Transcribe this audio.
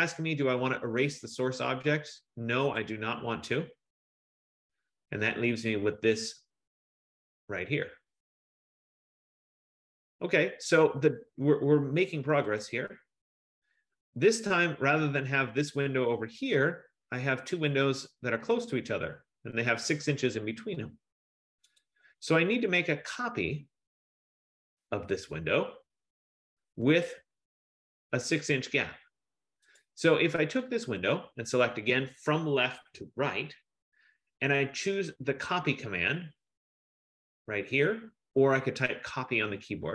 asking me, do I want to erase the source object? No, I do not want to. And that leaves me with this right here. Okay, so we're making progress here. This time, rather than have this window over here, I have two windows that are close to each other, and they have 6 inches in between them. So I need to make a copy of this window with a 6-inch gap. So if I took this window and select again from left to right, and I choose the copy command right here, or I could type copy on the keyboard.